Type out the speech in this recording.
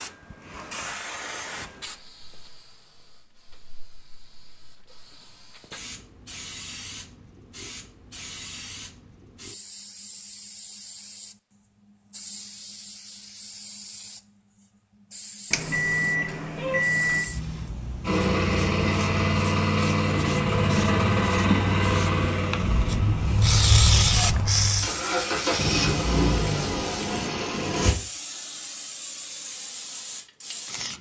(no speech)